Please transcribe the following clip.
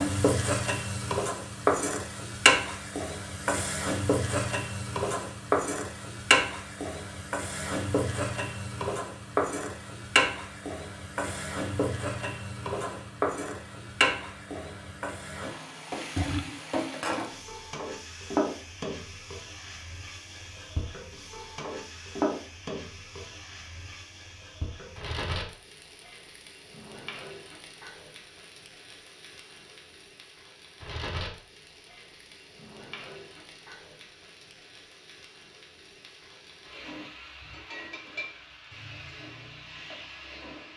(no speech)